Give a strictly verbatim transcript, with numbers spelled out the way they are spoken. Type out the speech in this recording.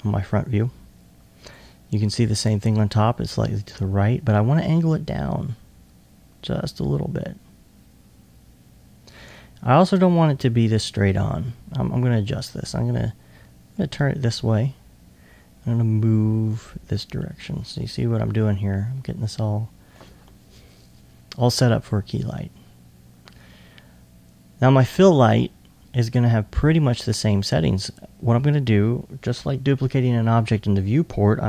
on my front view. You can see the same thing on top. It's slightly to the right, but I want to angle it down just a little bit. I also don't want it to be this straight on. I'm, I'm going to adjust this. I'm going to, I'm going to turn it this way. I'm going to move this direction. So you see what I'm doing here. I'm getting this all, all set up for a key light. Now my fill light is going to have pretty much the same settings. What I'm going to do, just like duplicating an object in the viewport,